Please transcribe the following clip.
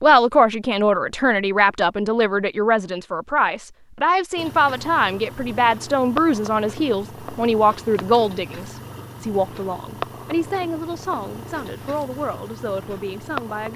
Well, of course you can't order eternity wrapped up and delivered at your residence for a price, but I have seen Father Time get pretty bad stone bruises on his heels when he walks through the gold diggings, as he walked along. And he sang a little song that sounded for all the world as though it were being sung by a